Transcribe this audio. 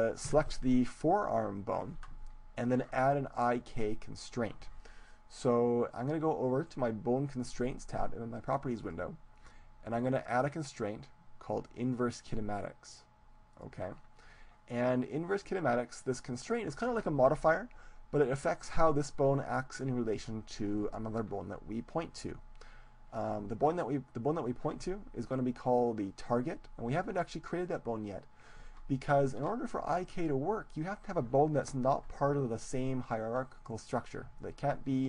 select the forearm bone and then add an IK constraint. So I'm going to go over to my Bone Constraints tab in my Properties window, and I'm going to add a constraint called Inverse Kinematics. Okay, and Inverse Kinematics, this constraint is kind of like a modifier, but it affects how this bone acts in relation to another bone that we point to. The bone that we point to is going to be called the target, and we haven't actually created that bone yet, because in order for IK to work, you have to have a bone that's not part of the same hierarchical structure. They can't be